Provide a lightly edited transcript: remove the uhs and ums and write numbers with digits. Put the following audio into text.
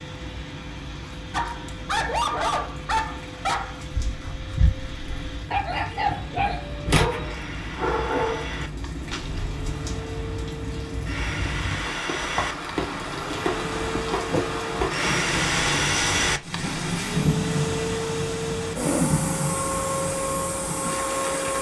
(no speech)